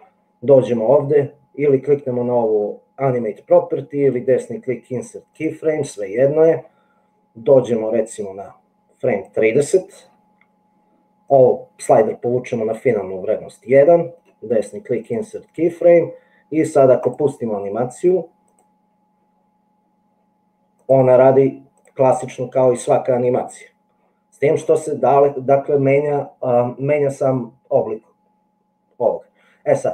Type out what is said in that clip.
dođemo ovde ili kliknemo na ovu Animate Property ili desni klik Insert Keyframe, sve jedno je. Dođemo recimo na frame 30, ovo slider povučemo na finalnu vrednost 1, desni klik Insert Keyframe i sad ako pustimo animaciju, ona radi klasično kao i svaka animacija. S tim što se dakle menja sam oblik ovoga. E sad,